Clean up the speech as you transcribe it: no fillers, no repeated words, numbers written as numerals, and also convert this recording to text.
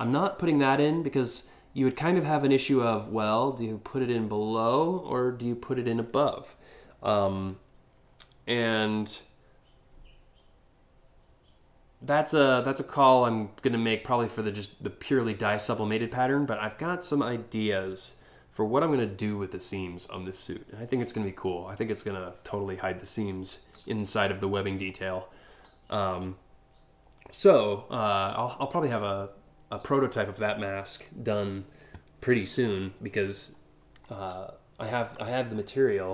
I'm not putting that in because you would kind of have an issue of, well, do you put it in below or do you put it in above? And that's a call I'm going to make probably for the purely dye sublimated pattern, but I've got some ideas for what I'm going to do with the seams on this suit. And I think it's going to be cool. I think it's going to totally hide the seams inside of the webbing detail. I'll probably have a prototype of that mask done pretty soon because I have the material